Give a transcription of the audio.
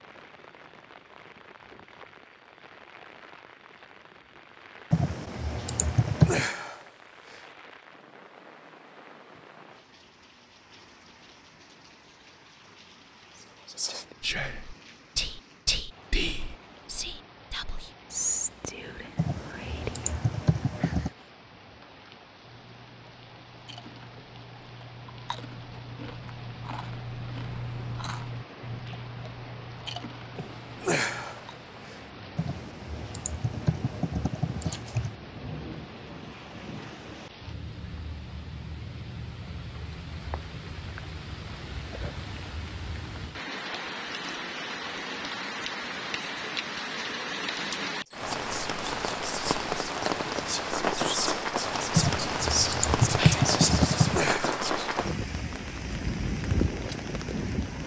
JTTD CW Student Radio.